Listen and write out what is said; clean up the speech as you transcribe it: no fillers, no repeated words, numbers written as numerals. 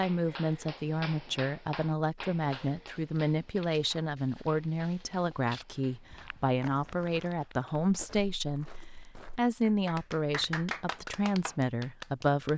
movements of the armature of an electromagnet through the manipulation of an ordinary telegraph key by an operator at the home station, as in the operation of the transmitter above referred to.